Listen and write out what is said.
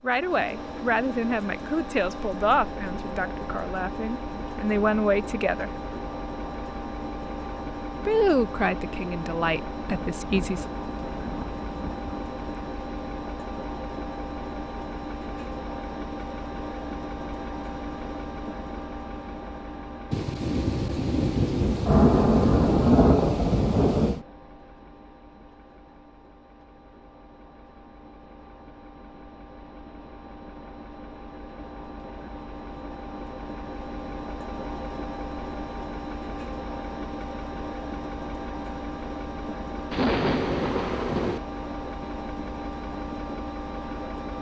right away, rather than have my coattails pulled off, answered Dr. Carr, laughing, and they went away together. Boo! Cried the king in delight at this easy...